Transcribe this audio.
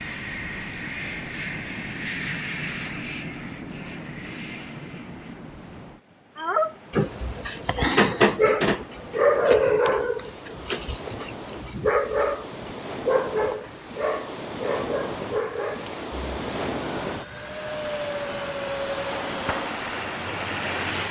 (no speech)